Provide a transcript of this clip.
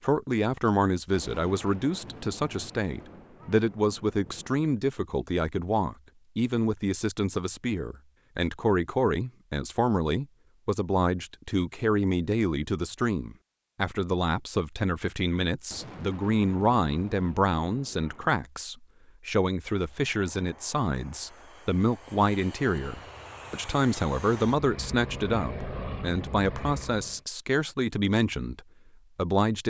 Shortly after Marna's visit I was reduced to such a state that it was with extreme difficulty I could walk, even with the assistance of a spear, and Kory Kory, as formerly, was obliged to carry me daily to the stream. After the lapse of 10 or 15 minutes the green rind embrowns and cracks, showing through the fissures in its sides the milk-white interior, which times, however, the mother snatched it up, and by a process scarcely to be mentioned, obliged